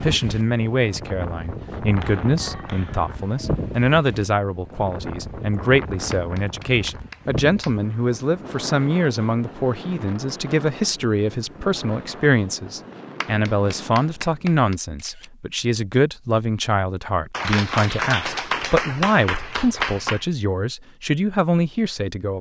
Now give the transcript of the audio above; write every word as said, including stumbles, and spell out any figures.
deficient in many ways, Caroline, in goodness, in thoughtfulness, and in other desirable qualities, and greatly so in education. A gentleman who has lived for some years among the poor heathens is to give a history of his personal experiences. Annabel is fond of talking nonsense, but she is a good, loving child at heart. Be inclined to ask, but why, with principles such as yours, should you have only hearsay to go